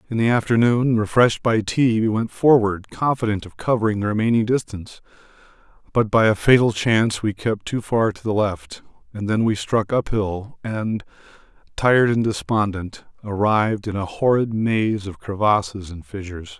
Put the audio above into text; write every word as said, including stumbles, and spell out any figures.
In the afternoon, refreshed by tea, we went forward, confident of covering the remaining distance. But by a fatal chance we kept too far to the left, and then we struck uphill, and, tired and despondent, arrived in a horrid maze of crevasses and fissures.